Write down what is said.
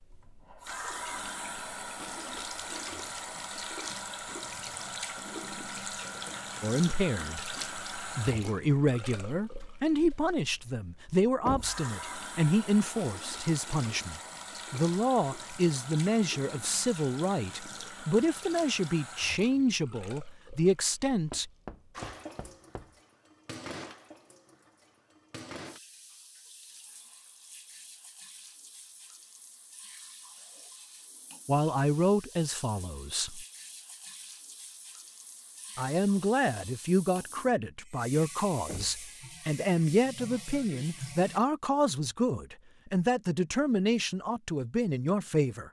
or impaired. They were irregular, and he punished them. They were obstinate, and he enforced his punishment. The law is the measure of civil right, but if the measure be changeable, the extent while I wrote as follows. I am glad if you got credit by your cause, and am yet of opinion that our cause was good, and that the determination ought to have been in your favor.